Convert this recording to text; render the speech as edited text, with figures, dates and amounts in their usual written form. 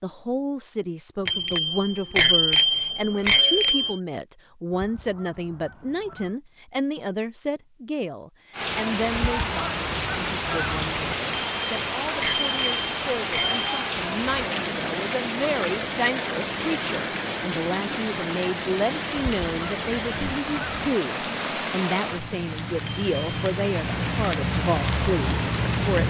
The whole city spoke of the wonderful bird, and when two people met, one said nothing but Knighton, and the other said Gale, and then they saw him with one another. Then all the courtiers scolded and thought the Nightingale was a very thankless creature, and the lackeys and maids let it be known that they were pleased too. And that was saying a good deal, for they are the hardest of all fleas, for at